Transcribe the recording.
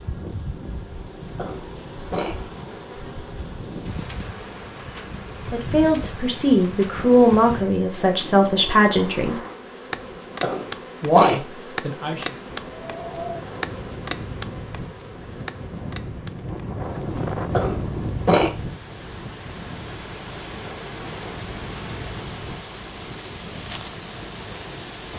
It failed to perceive the cruel mockery of such selfish pageantry. Why? That I should...